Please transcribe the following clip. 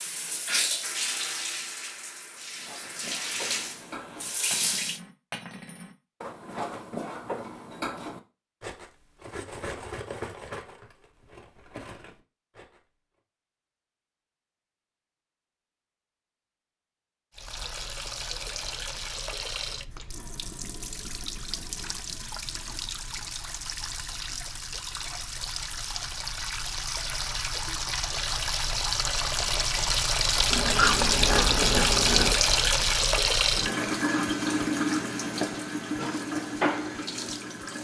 (no speech)